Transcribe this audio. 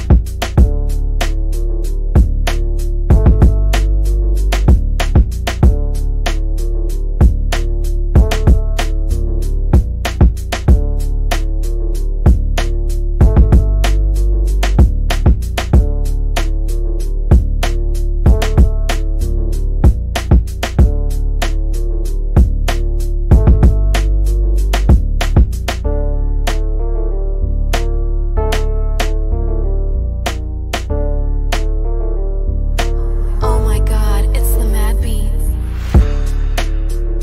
(no speech)